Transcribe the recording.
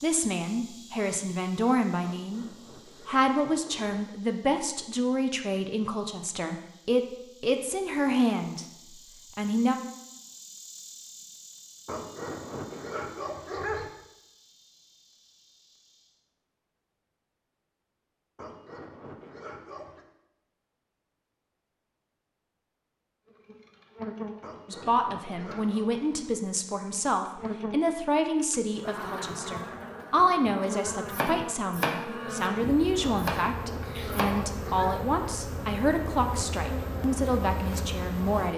This man, Harrison Van Doren by name, had what was termed the best jewelry trade in Colchester. It's in her hand, and he now... was bought of him when he went into business for himself in the thriving city of Colchester. All I know is I slept quite soundly, sounder than usual in fact, and all at once I heard a clock strike and settled back in his chair more at